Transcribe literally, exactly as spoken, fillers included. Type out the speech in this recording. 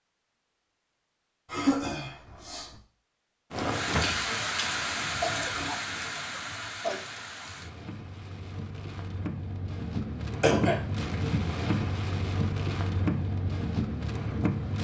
(no speech)